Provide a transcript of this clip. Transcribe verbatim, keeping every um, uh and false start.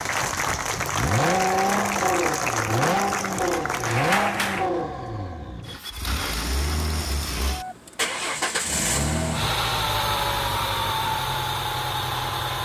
(no speech)